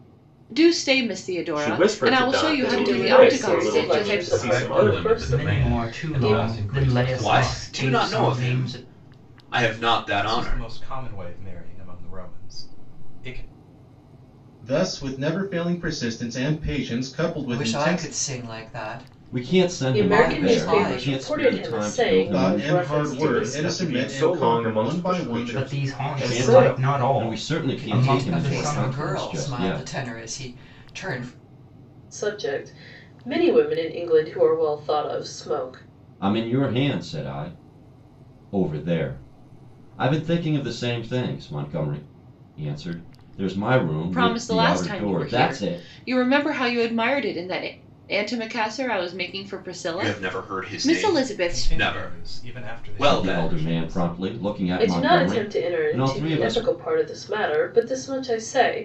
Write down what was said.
Do stay, Miss Theodora, and I will show you how to do the octagon stitch as I do not know of him. I have not that honor. This is the most common way of marrying among the Romans. Thus, with never-failing persistence and patience, coupled with intense... I wish I could sing like that. We can't send him out there. We can't spend the time to and hard work. Edison met and conquered one by one. But these haunts, like not all. And we certainly can't take him to some girl smiled the tenor as he turned. Subject: many women in England who are well thought of smoke. I'm in your hands, said I. Over there. I've been thinking of the same things, Montgomery, he answered. There's my room. Promised the last time you were here. That's it. You remember how you admired it in that antimacassar I was making for Priscilla? You have never heard his name. Miss Elizabeth. Never. Even after well, the elder man promptly, looking at Montgomery. I do not attempt to enter into the ethical part of this matter, but this much I say.